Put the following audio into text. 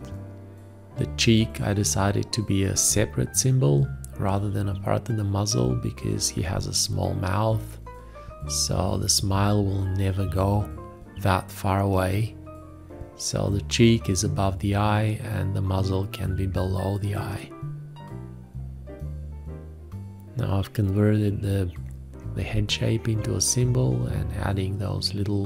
The cheek, I decided to be a separate symbol rather than a part of the muzzle because he has a small mouth, so the smile will never go that far away. So the cheek is above the eye and the muzzle can be below the eye. Now I've converted the head shape into a symbol and adding those little